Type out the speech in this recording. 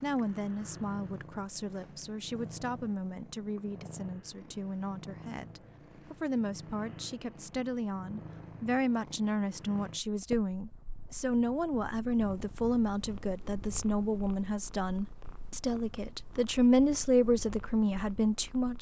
Now and then a smile would cross her lips, or she would stop a moment to reread a sentence or two and nod her head, but for the most part she kept steadily on, very much in earnest in what she was doing. So no one will ever know the full amount of good that this noble woman has done. This delicate, the tremendous labors of the Crimea had been too much